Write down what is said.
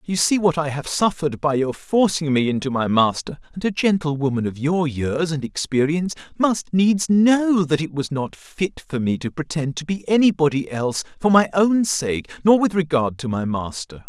You see what I have suffered by your forcing me into my master, and a gentlewoman of your years and experience must needs know that it was not fit for me to pretend to be anybody else for my own sake, nor with regard to my master.